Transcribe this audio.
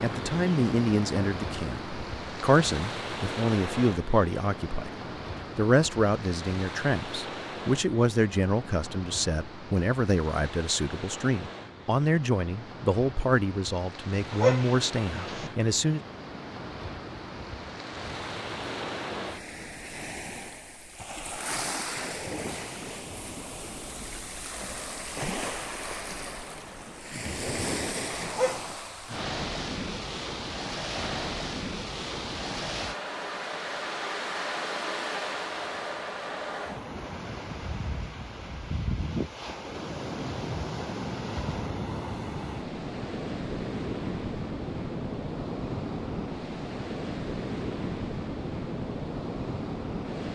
At the time the Indians entered the camp, Carson, with only a few of the party occupied, the rest were out visiting their traps, which it was their general custom to set whenever they arrived at a suitable stream. On their joining, the whole party resolved to make one more stand, and as soon